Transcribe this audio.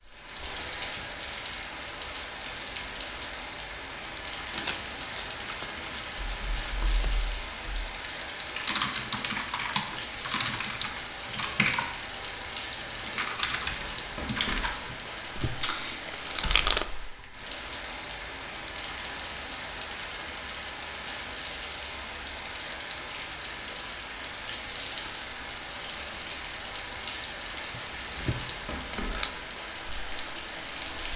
(no speech)